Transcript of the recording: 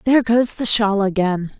There goes the shawl again.